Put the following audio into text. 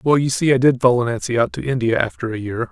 Well, you see, I did follow Nancy out to India after a year.